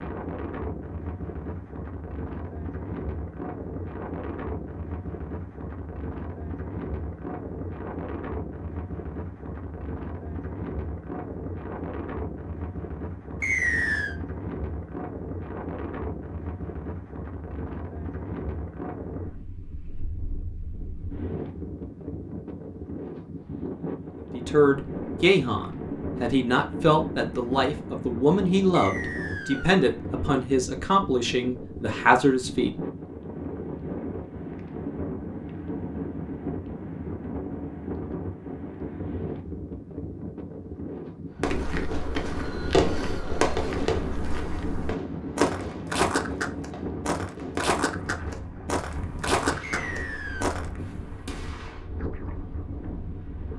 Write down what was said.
Deterred Gahan, had he not felt that the life of the woman he loved depended upon his accomplishing the hazardous feat.